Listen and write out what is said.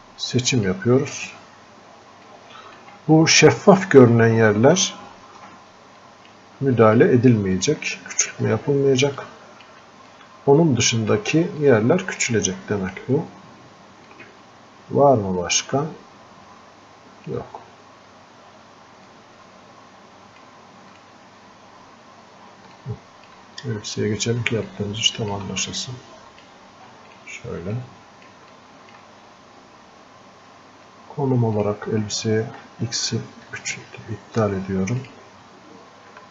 seçim yapıyoruz. Bu şeffaf görünen yerler müdahale edilmeyecek, küçültme yapılmayacak. Onun dışındaki yerler küçülecek demek bu. Var mı başka? Yok. Elipseye geçelim ki yaptığımız iş tam anlaşılsın. Şöyle. Konum olarak elbiseye X'i iptal ediyorum.